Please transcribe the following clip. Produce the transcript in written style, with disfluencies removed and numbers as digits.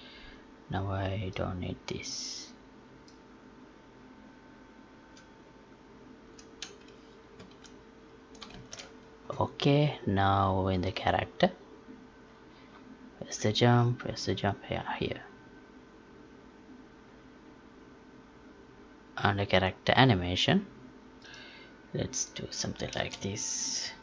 Now I don't need this. Okay, now in the character, where's the jump? Here. Under character animation, let's do something like this.